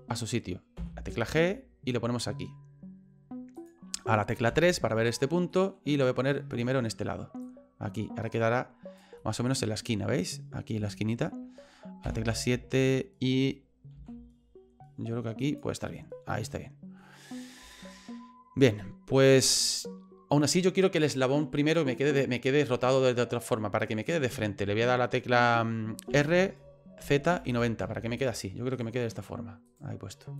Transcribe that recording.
a su sitio. La tecla G y lo ponemos aquí. A la tecla 3 para ver este punto y lo voy a poner primero en este lado. Aquí, ahora quedará más o menos en la esquina, ¿veis? Aquí en la esquinita. La tecla 7 y... yo creo que aquí puede estar bien. Ahí está bien. Bien, pues... aún así yo quiero que el eslabón primero me quede rotado de otra forma, para que me quede de frente. Le voy a dar la tecla R, Z y 90, para que me quede así. Yo creo que me quede de esta forma. Ahí puesto.